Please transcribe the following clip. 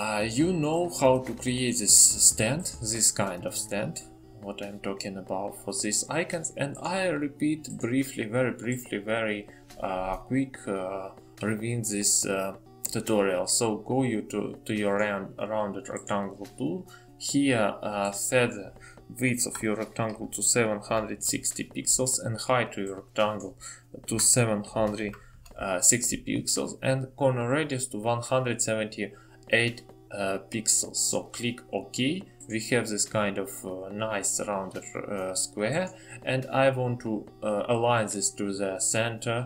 You know how to create this stand, this kind of stand, what I'm talking about for these icons, and I repeat briefly, very quick reviewing this tutorial. So go to your rounded rectangle tool. Here set the width of your rectangle to 760 pixels and height to your rectangle to 760 pixels and corner radius to 178 pixels. So click OK. We have this kind of nice rounded square, and I want to align this to the center